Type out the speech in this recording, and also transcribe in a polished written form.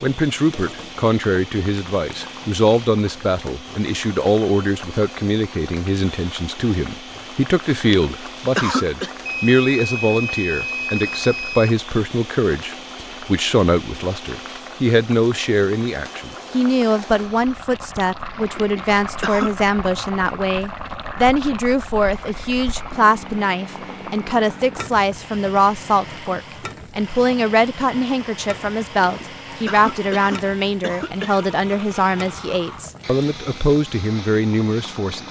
When Prince Rupert, contrary to his advice, resolved on this battle and issued all orders without communicating his intentions to him, he took the field, but, he said, merely as a volunteer, and except by his personal courage, which shone out with luster, he had no share in the action. He knew of but one footstep which would advance toward his ambush in that way. Then he drew forth a huge clasp knife and cut a thick slice from the raw salt pork, and pulling a red cotton handkerchief from his belt, he wrapped it around the remainder and held it under his arm as he ate. Parliament opposed to him very numerous forces,